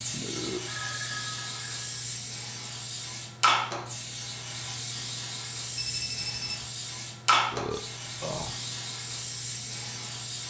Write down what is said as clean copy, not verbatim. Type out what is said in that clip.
Smooth. Good. Oh.